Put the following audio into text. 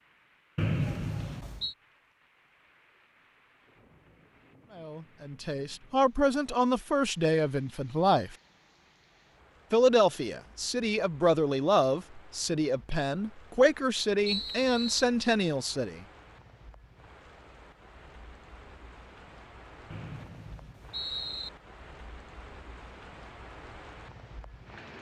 Smell and taste are present on the first day of infant life. Philadelphia, city of brotherly love, city of Penn, Quaker City, and Centennial City.